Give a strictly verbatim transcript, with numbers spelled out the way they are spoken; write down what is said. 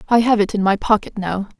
I have it in my pocket now.